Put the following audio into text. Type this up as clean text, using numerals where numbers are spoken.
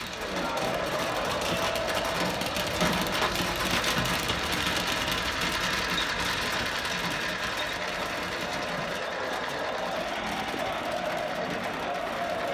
(no speech)